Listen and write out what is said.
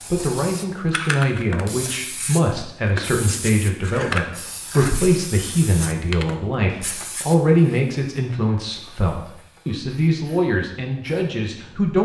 But the rising Christian ideal, which must, at a certain stage of development, replace the heathen ideal of life, already makes its influence felt. Use of these lawyers and judges who don't